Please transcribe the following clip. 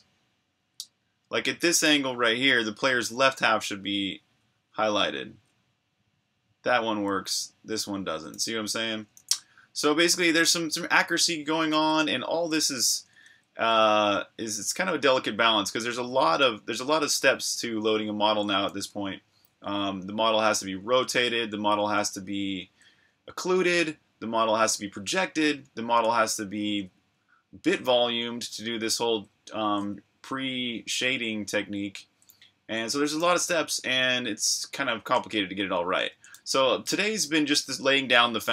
Like at this angle right here, the player's left half should be highlighted. That one works. This one doesn't. See what I'm saying? So basically, there's some accuracy going on, and all this is it's kind of a delicate balance because there's a lot of steps to loading a model now at this point. The model has to be rotated. The model has to be occluded. The model has to be projected. The model has to be bit volumed to do this whole pre-shading technique. And so there's a lot of steps, and it's kind of complicated to get it all right. So today's been just laying down the foundation.